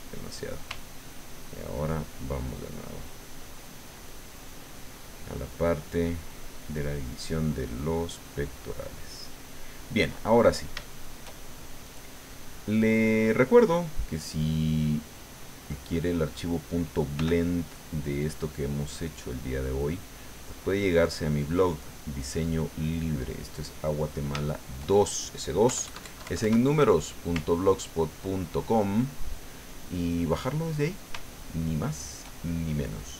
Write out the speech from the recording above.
demasiado. Y ahora vamos de nuevo a la parte de la división de los pectorales. Bien, ahora sí. Le recuerdo que si quiere el archivo .blend de esto que hemos hecho el día de hoy, puede llegarse a mi blog Diseño Libre. Esto es Aguatemala 2. Ese 2 es en números.blogspot.com y bajarlo desde ahí, ni más ni menos.